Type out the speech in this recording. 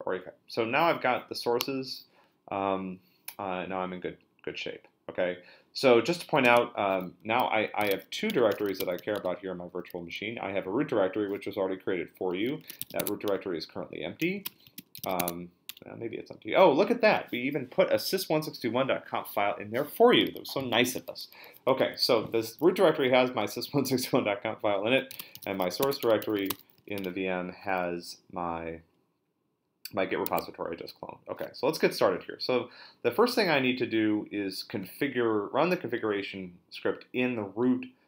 Okay, so now I've got the sources. Now I'm in good shape. Okay, so just to point out, now I have two directories that I care about here in my virtual machine. I have a root directory, which was already created for you. That root directory is currently empty. Maybe it's empty. Oh, look at that. We even put a sys1621.conf file in there for you. That was so nice of us. Okay, so this root directory has my sys1621.conf file in it, and my source directory in the VM has my Git repository I just cloned. Okay, so let's get started here. So the first thing I need to do is run the configuration script in the root